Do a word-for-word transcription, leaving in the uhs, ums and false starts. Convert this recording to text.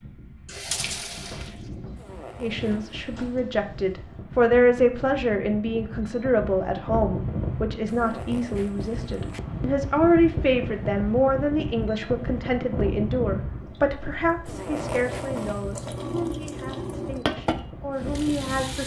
Patience should be rejected, for there is a pleasure in being considerable at home, which is not easily resisted, and has already favoured them more than the English will contentedly endure. But perhaps he scarcely knows whom he has distinguished, or whom he has